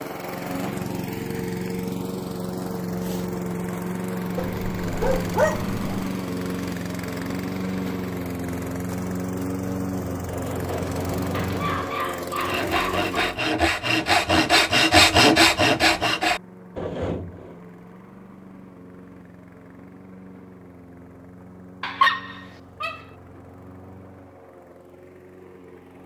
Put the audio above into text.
(no speech)